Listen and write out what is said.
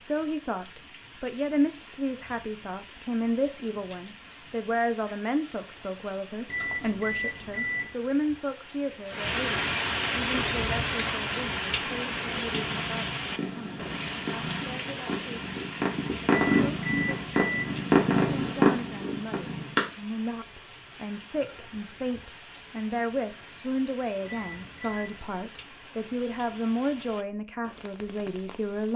So he thought, but yet amidst these happy thoughts came in this evil one, that whereas all the men folk spoke well of her, and worshipped her, the women folk feared her their ladies, even to the lesser souled women who praised her beauty and body. I am sick and faint, and therewith swooned away again, saw her depart, that he would have the more joy in the castle of his lady if he were alone.